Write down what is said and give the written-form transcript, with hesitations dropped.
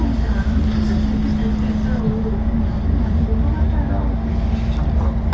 (no speech)